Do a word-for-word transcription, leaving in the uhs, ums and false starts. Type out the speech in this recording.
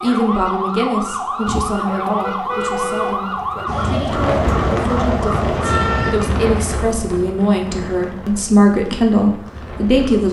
Even Bobby McGinnis, when she saw him at all, which was seldom, treated her with total indifference. It was inexpressibly annoying to her. It's Margaret Kendall, the dainty little